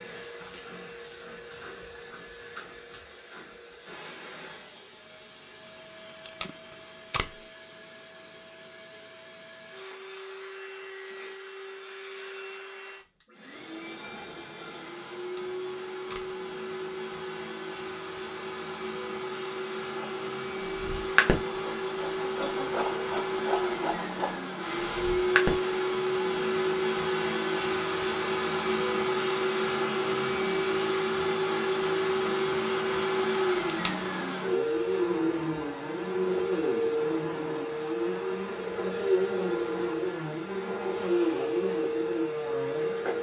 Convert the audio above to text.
(no speech)